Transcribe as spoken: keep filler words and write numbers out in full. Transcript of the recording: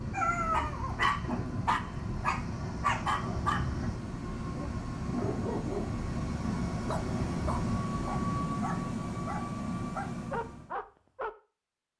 (no speech)